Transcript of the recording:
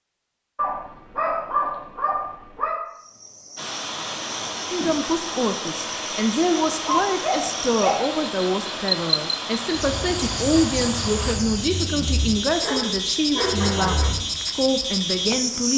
Birmingham Post Office, and there was quite a stir over the lost traveler. A sympathetic audience will have no difficulty in guessing that she is in love. Hope and began to